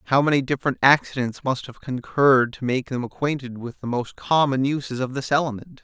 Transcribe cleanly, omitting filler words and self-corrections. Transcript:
How many different accidents must have concurred to make them acquainted with the most common uses of this element?